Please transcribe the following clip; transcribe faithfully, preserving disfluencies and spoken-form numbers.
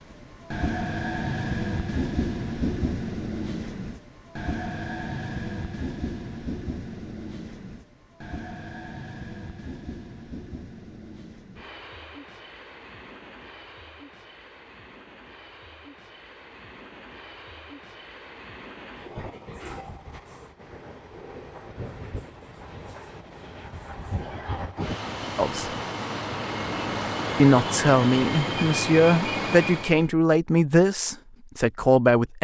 "Do not tell me, monsieur, that you came to relate me this," said Colbert with